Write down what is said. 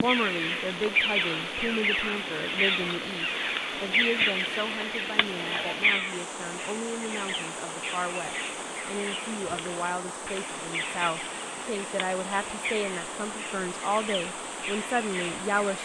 Formerly, their big cousin, Puma the Panther, lived in the east, but he has been so hunted by man that now he is found only in the mountains of the far west, and in a few of the wildest places in the south. Think that I would have to stay in that clump of ferns all day, when suddenly Yowler